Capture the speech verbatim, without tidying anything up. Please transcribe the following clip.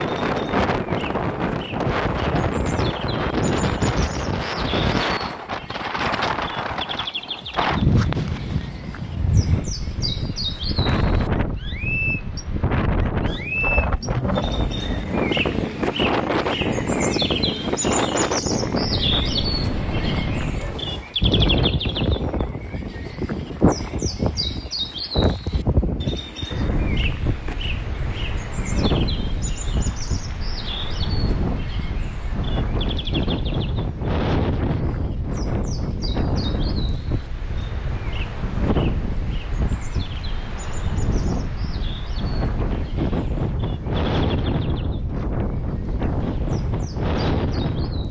(no speech)